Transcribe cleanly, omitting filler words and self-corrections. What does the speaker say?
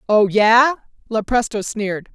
Oh, yeah? Lepresto sneered.